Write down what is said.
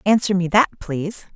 Answer me that, please.